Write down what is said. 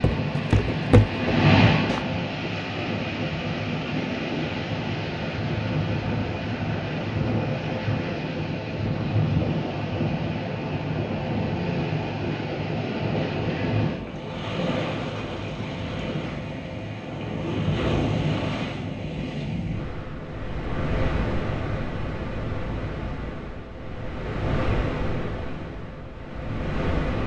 (no speech)